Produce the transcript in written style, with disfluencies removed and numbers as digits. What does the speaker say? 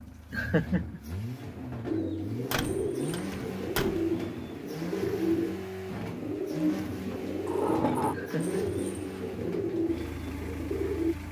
(no speech)